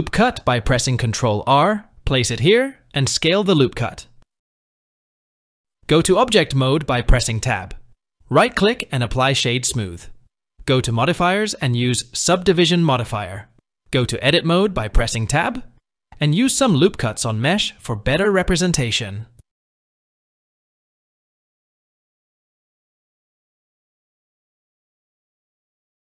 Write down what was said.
loop cut by pressing Ctrl-R, place it here, and scale the loop cut. Go to Object Mode by pressing Tab. Right-click and apply Shade Smooth. Go to Modifiers and use Subdivision Modifier. Go to Edit Mode by pressing Tab, and use some loop cuts on Mesh for better representation.